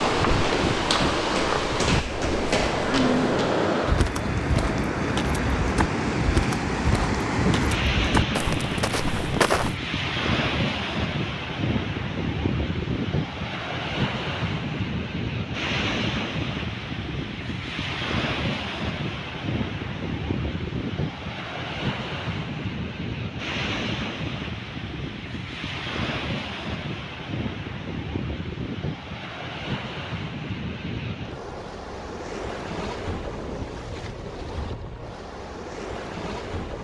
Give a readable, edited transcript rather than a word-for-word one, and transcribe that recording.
(no speech)